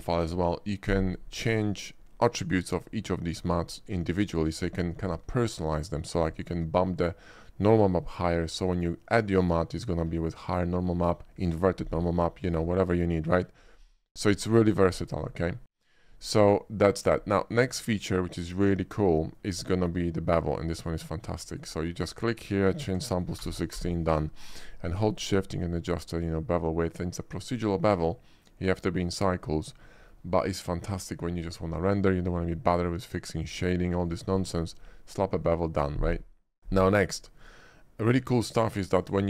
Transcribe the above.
file as well, you can change attributes of each of these maps individually, so you can kind of personalize them. So like you can bump the normal map higher, so when you add your mat, it's going to be with higher normal map, inverted normal map, you know, whatever you need, right? So it's really versatile. Okay, so that's that. Now next feature, which is really cool, is going to be the bevel, and this one is fantastic. So you just click here, change samples to 16, done, and hold shift, you can adjust the, you know, bevel width. And it's a procedural bevel, you have to be in cycles, but it's fantastic when you just want to render, you don't want to be bothered with fixing shading, all this nonsense. Slap a bevel, done, right? Now next, really cool stuff is that when